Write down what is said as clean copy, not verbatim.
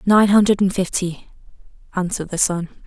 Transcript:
950, answered the son.